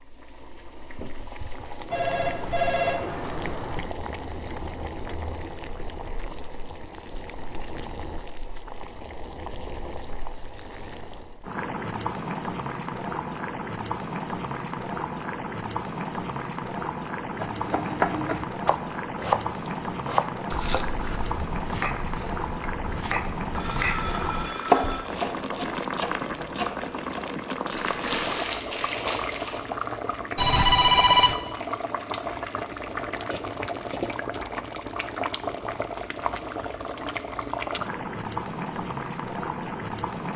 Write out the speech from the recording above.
(no speech)